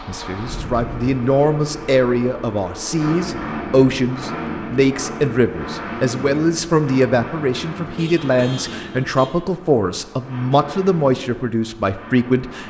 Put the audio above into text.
atmospheres stripe the enormous area of our seas, oceans, lakes and rivers, as well as from the evaporation from heated lands and tropical forests of much of the moisture produced by frequent